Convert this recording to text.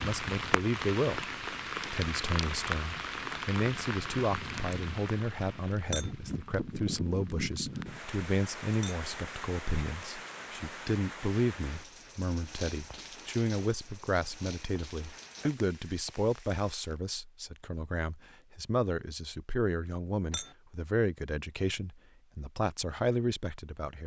must make believe they will." Teddy's tone was stern, and Nancy was too occupied in holding her hat on her head as they crept through some low bushes to advance any more skeptical opinions. "She didn't believe me," murmured Teddy, chewing a wisp of grass meditatively. "Too good to be spoilt by house service," said Colonel Graham. "His mother is a superior young woman with a very good education, and the Platts are highly respected about here."